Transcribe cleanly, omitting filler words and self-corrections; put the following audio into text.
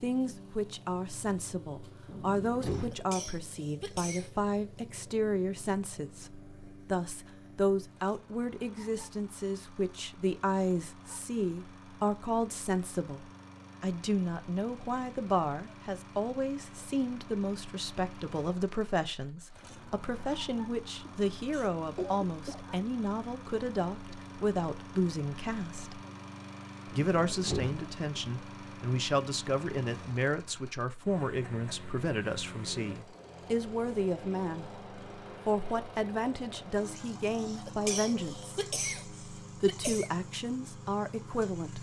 Things which are sensible are those which are perceived by the 5 exterior senses. Thus, those outward existences which the eyes see are called sensible. I do not know why the bar has always seemed the most respectable of the professions, a profession which the hero of almost any novel could adopt without losing caste. Give it our sustained attention, and we shall discover in it merits which our former ignorance prevented us from seeing. Is worthy of man, for what advantage does he gain by vengeance? The 2 actions are equivalent,